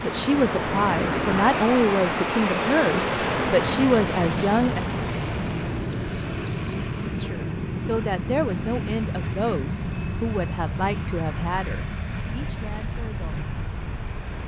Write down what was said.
But she was surprised, for not only was the kingdom hers, but she was as young as so that there was no end of those who would have liked to have had her, each man for his own.